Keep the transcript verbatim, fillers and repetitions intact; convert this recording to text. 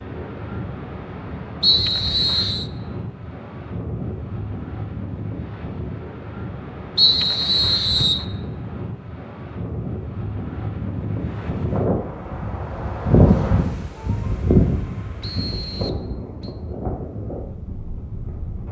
(no speech)